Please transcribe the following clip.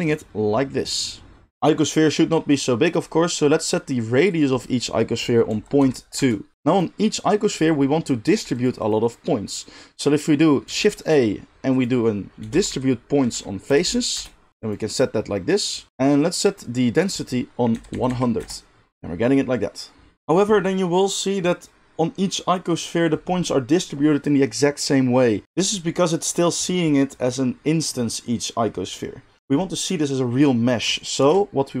it like this. Icosphere should not be so big, of course, so let's set the radius of each icosphere on 0.2. Now on each icosphere we want to distribute a lot of points. So if we do Shift A and we do a distribute points on faces, then we can set that like this. And let's set the density on 100. And we're getting it like that. However, then you will see that on each icosphere the points are distributed in the exact same way. This is because it's still seeing it as an instance each icosphere. We want to see this as a real mesh. So what we